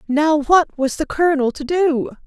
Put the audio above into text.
Now what was the Colonel to do?